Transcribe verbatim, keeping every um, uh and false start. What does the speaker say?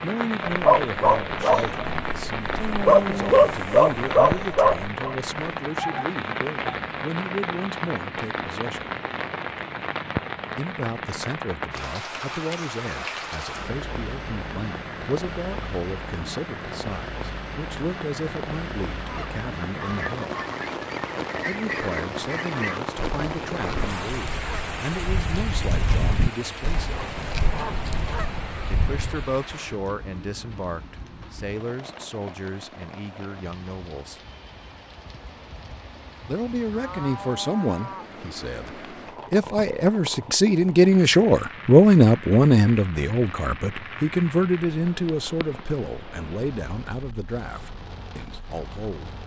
knowing it may other have side effects, and Tom resolved to linger under the tree until the smuggler should leave the building, when he would once more take possession. In about the center of the bluff, at the water's edge, as it faced the open plain, was a dark hole of considerable size, which looked as if it might lead to the cavern in the hill. It required several nails to find the trap in the groove, and it was no slight job to displace it. They pushed their boats ashore and disembarked, sailors, soldiers, and eager young nobles. "There'll be a reckoning for someone," he said, "if I ever succeed in getting ashore." Rolling up one end of the old carpet, he converted it into a sort of pillow and lay down out of the draught, all told.